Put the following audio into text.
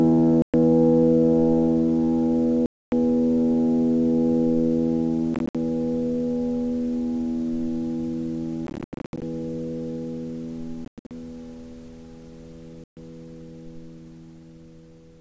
(no speech)